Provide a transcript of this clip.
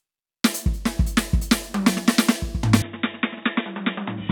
(no speech)